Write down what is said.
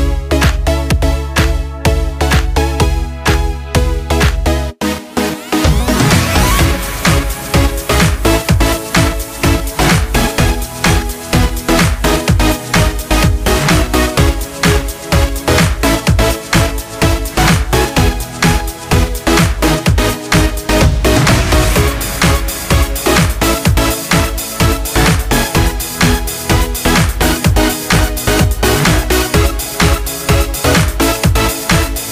(no speech)